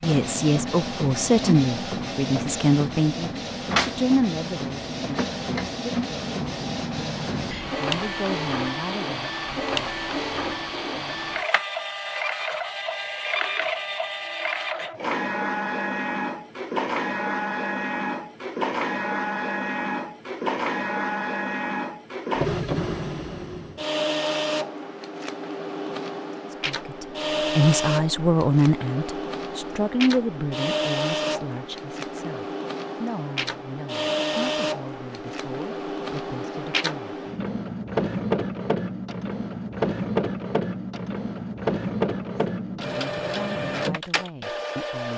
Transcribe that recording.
Yes, yes, of course, certainly, agreed Mrs. Kendall faintly. She came and led the way. Then would go home right away. And his eyes were on an ant, struggling with a burden almost as large as itself. No, not the whole world before, protested the fellow. Right away.